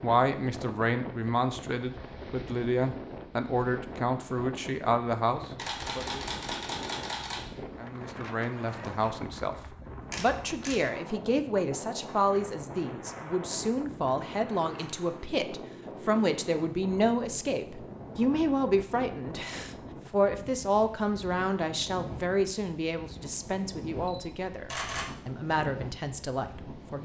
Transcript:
Why Mr. Vrain remonstrated with Lydia and ordered Count Ferrucci out of the house, and Mr. Vrain left the house himself. But Tregear, if he gave way to such follies as these, would soon fall headlong into a pit from which there would be no escape. You may well be frightened, for if this all comes round I shall very soon be able to dispense with you altogether. A matter of intense delight, for